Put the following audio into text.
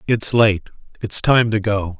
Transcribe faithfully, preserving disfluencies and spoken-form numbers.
It's late. It's time to go.